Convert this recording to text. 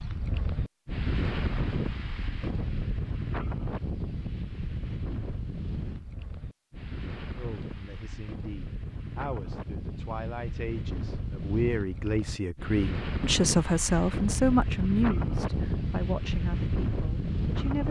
Hours through the twilight ages of weary Glacier Creek. Conscious of herself and so much amused by watching other people, she never